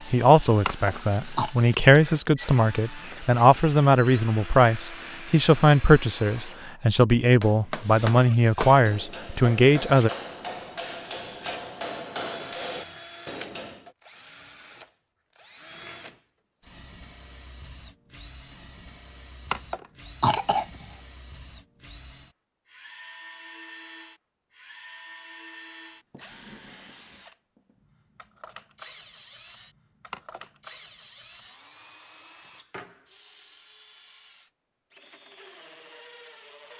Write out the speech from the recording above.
He also expects that, when he carries his goods to market and offers them at a reasonable price, he shall find purchasers, and shall be able, by the money he acquires, to engage others.